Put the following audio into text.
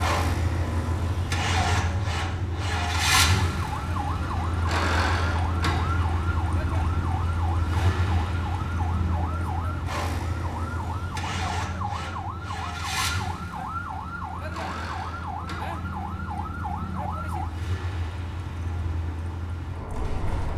(no speech)